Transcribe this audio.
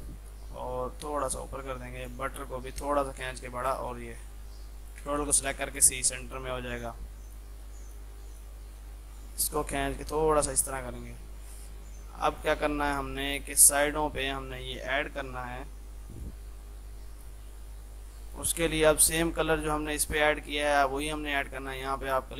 और थोड़ा सा ऊपर कर देंगे। बटर को भी थोड़ा सा खींच के बड़ा, और ये टोटल को सिलेक्ट करके सी सेंटर में हो जाएगा। इसको खींच के थोड़ा सा इस तरह करेंगे। अब क्या करना है हमने कि साइडों पे हमने ये ऐड करना है। उसके लिए अब सेम कलर जो हमने इस पे ऐड किया है वही हमने ऐड करना है। यहाँ पे आप